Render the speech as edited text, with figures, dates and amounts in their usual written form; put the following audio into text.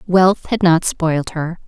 Wealth had not spoiled her.